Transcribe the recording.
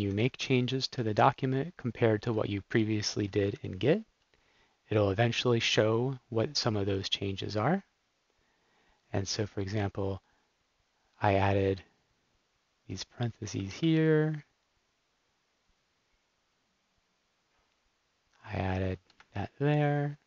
You make changes to the document compared to what you previously did in Git. It'll eventually show what some of those changes are. And so, for example, I added these parentheses here. I added that there.